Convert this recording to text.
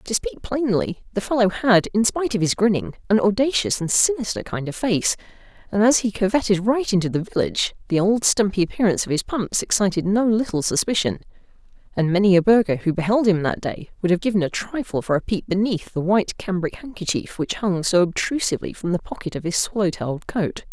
To speak plainly, the fellow had, in spite of his grinning, an audacious and sinister kind of face, and as he curvetted right into the village, the old stumpy appearance of his pumps excited no little suspicion, and many a burgher who beheld him that day would have given a trifle for a peep beneath the white cambric handkerchief which hung so obtrusively from the pocket of his swallow-tailed coat.